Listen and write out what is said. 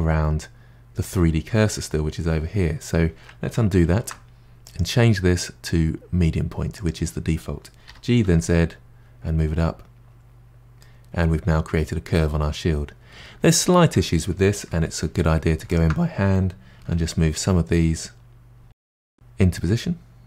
around the 3D cursor still, which is over here. So let's undo that and change this to medium point, which is the default. G then Z and move it up. And we've now created a curve on our shield. There's slight issues with this, and it's a good idea to go in by hand and just move some of these into position.